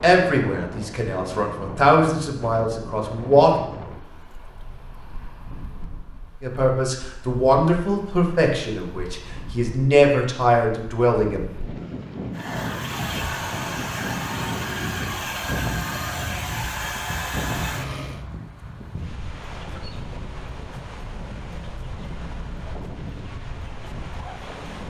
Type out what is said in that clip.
Everywhere these canals run for thousands of miles across what a purpose, the wonderful perfection of which he is never tired of dwelling in.